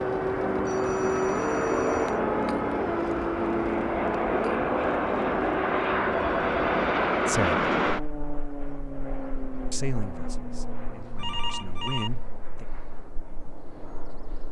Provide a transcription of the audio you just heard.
Sail. Sailing vessels. There's no wind.